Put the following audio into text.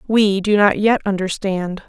We do not yet understand.